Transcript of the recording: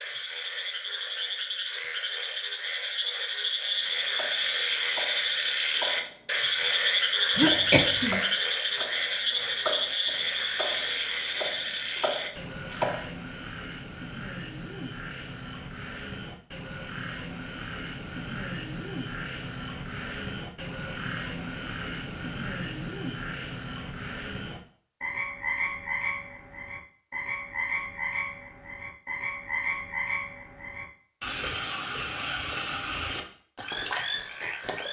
(no speech)